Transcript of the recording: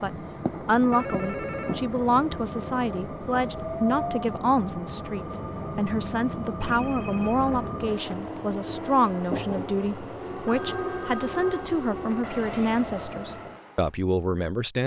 But, unluckily, she belonged to a society pledged not to give alms in the streets, and her sense of the power of a moral obligation was a strong notion of duty, which had descended to her from her Puritan ancestors. You will remember